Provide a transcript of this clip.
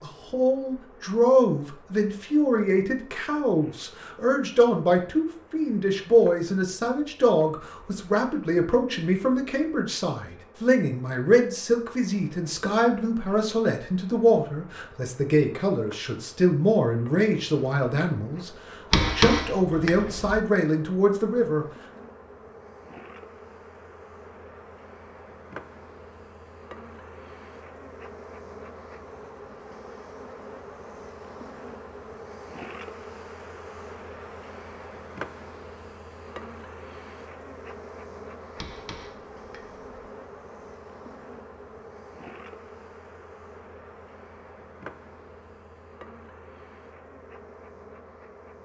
A whole drove of infuriated cows, urged on by 2 fiendish boys and a savage dog, was rapidly approaching me from the Cambridge side, flinging my red silk visite and sky blue parasolette into the water, lest the gay colours should still more enrage the wild animals. I jumped over the outside railing towards the river.